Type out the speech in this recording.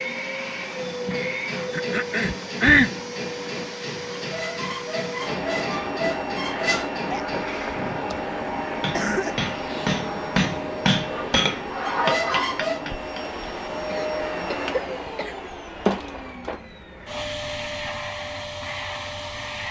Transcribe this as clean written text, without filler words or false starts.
(no speech)